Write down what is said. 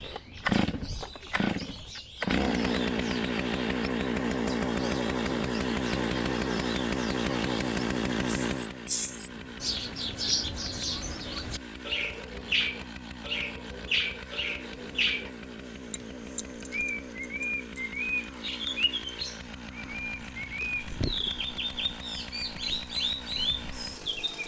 (no speech)